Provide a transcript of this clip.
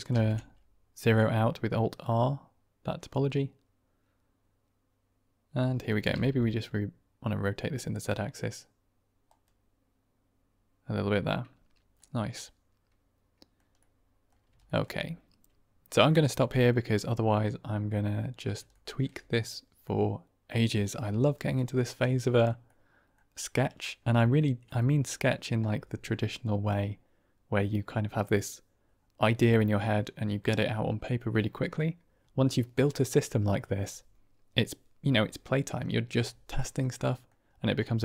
Just going to zero out with Alt-R, that topology. And here we go. Maybe we just want to rotate this in the Z-axis. A little bit there. Nice. Okay. So I'm going to stop here because otherwise I'm going to just tweak this for ages. I love getting into this phase of a sketch, and I mean sketch in like the traditional way where you kind of have this idea in your head and you get it out on paper really quickly. Once you've built a system like this, it's, you know, it's playtime. You're just testing stuff and it becomes